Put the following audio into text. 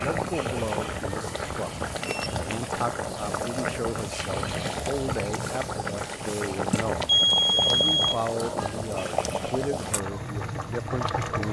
Not full blown, well, didn't show himself the whole day after that day was known. Every fowl in the yard did it her with a different